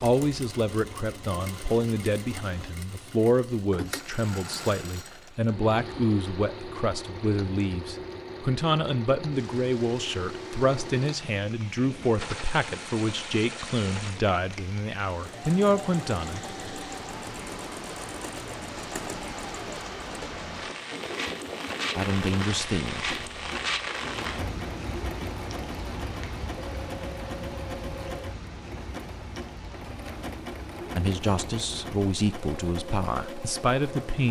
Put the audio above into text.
Always as Leverett crept on, pulling the dead behind him, the floor of the woods trembled slightly, and a black ooze wet the crust of withered leaves. Quintana unbuttoned the gray wool shirt, thrust in his hand, and drew forth the packet for which Jake Clune had died within the hour. "Señor Quintana." "Having dangerous things." "And his justice always equal to his power." In spite of the pain